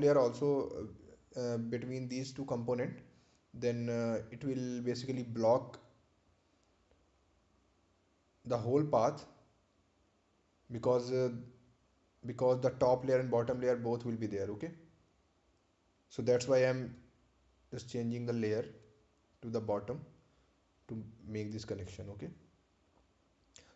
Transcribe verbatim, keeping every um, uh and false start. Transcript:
layer also uh, between these two component, then uh, it will basically block the whole path, because uh, because the top layer and bottom layer both will be there. Okay, so that's why I'm just changing the layer to the bottom to make this connection. Okay,